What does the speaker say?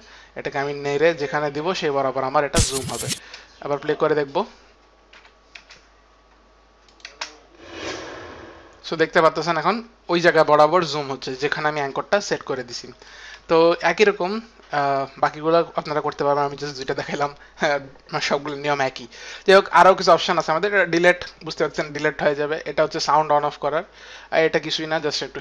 এটাকে আমি নেড়ে যেখানে দিব সেই বরাবর আমার এটা জুম হবে। আবার প্লে করে দেখব। সো দেখতে পাচ্ছেন এখন ওই জায়গা বরাবর জুম হচ্ছে যেখানে আমি অ্যাঙ্করটা সেট করে দিছি। তো একই রকম বাকিগুলো আপনারা করতে পারবেন, আমি জাস্ট যেটা দেখাইলাম সবগুলো নিয়ম একই। যাই হোক আরও কিছু অপশন আছে আমাদের। ডিলেট, বুঝতে পারছেন ডিলেট হয়ে যাবে, এটা হচ্ছে সাউন্ড অন অফ করার। এটা কিছুই না, জাস্ট একটু